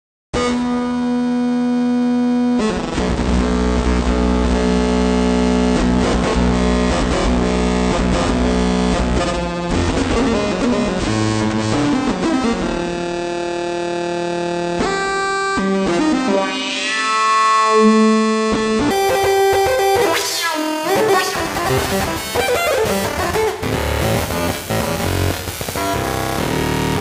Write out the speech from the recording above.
(no speech)